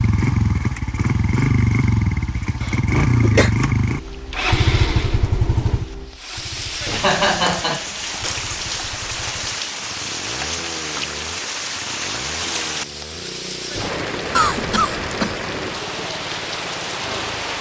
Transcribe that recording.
(no speech)